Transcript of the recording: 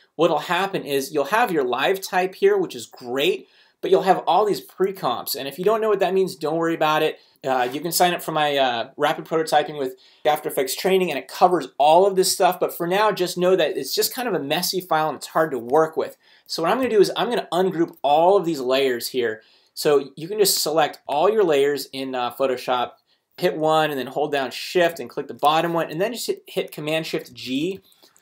what'll happen is you'll have your live type here, which is great, but you'll have all these pre-comps. And if you don't know what that means, don't worry about it. You can sign up for my Rapid Prototyping with After Effects training, and it covers all of this stuff. But for now, just know that it's just kind of a messy file and it's hard to work with. So what I'm going to do is I'm going to ungroup all of these layers here. So you can just select all your layers in Photoshop, hit 1, and then hold down Shift and click the bottom one, and then just hit Command-Shift-G.